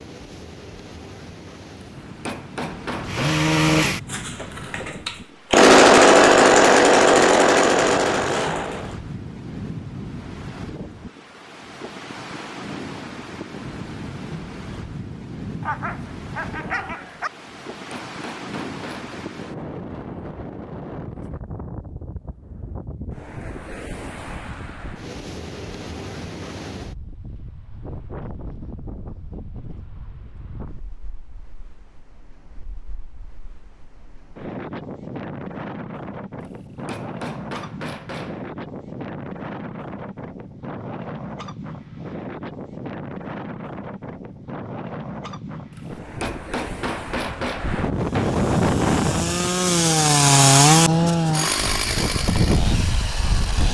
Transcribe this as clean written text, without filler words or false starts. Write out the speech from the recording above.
(no speech)